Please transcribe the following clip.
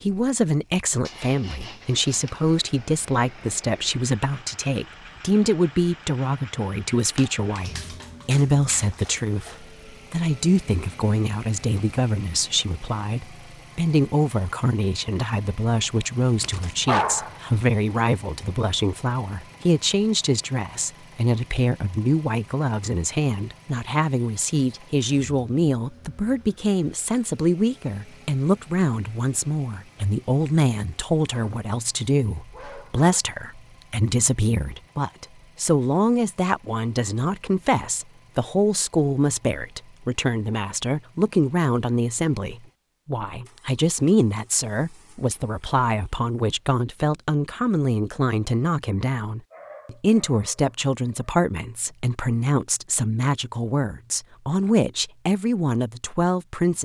He was of an excellent family, and she supposed he disliked the step she was about to take, deemed it would be derogatory to his future wife. Annabelle said the truth. "That I do think of going out as daily governess," she replied, bending over Carnation to hide the blush which rose to her cheeks, a very rival to the blushing flower. He had changed his dress and had a pair of new white gloves in his hand. Not having received his usual meal, the bird became sensibly weaker and looked round once more, and the old man told her what else to do, blessed her, and disappeared. "But so long as that one does not confess, the whole school must bear it," returned the master, looking round on the assembly. "Why, I just mean that, sir," was the reply, upon which Gaunt felt uncommonly inclined to knock him down. Into her stepchildren's apartments and pronounced some magical words, on which every one of the 12 princes